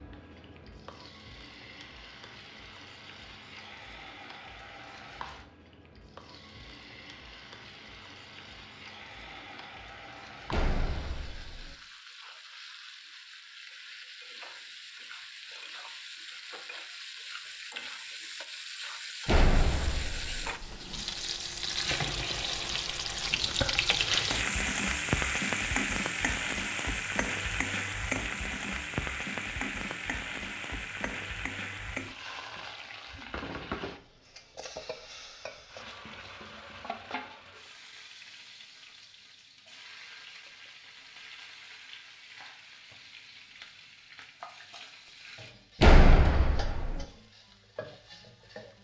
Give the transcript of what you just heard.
(no speech)